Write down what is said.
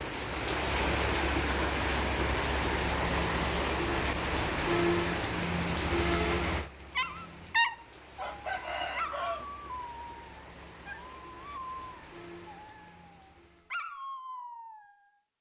(no speech)